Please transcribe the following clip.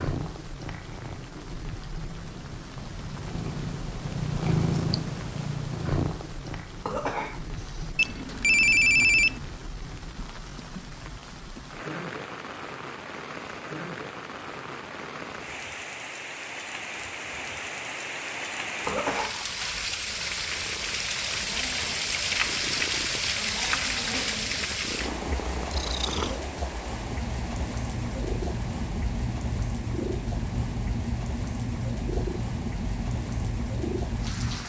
(no speech)